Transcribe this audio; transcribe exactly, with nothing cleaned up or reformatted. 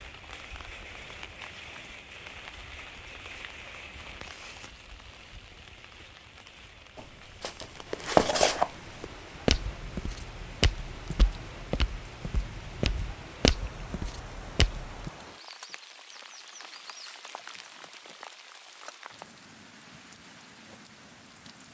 (no speech)